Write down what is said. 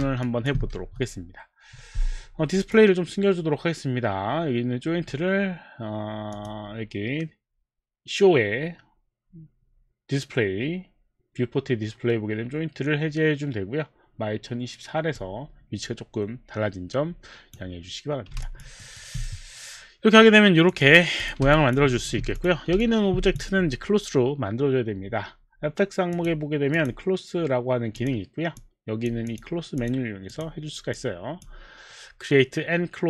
을 한번 해보도록 하겠습니다. 디스플레이를 좀 숨겨주도록 하겠습니다. 여기 있는 조인트를 여기 쇼에 디스플레이 뷰포트의 디스플레이 보게 되면 조인트를 해제해 주면 되고요. 12024에서 위치가 조금 달라진 점 양해해 주시기 바랍니다. 이렇게 하게 되면 이렇게 모양을 만들어 줄 수 있겠고요. 여기 있는 오브젝트는 이제 클로스로 만들어 줘야 됩니다. FX 항목에 보게 되면 클로스라고 하는 기능이 있고요. 여기는 이 클로스 메뉴를 이용해서 해줄 수가 있어요. Create and Close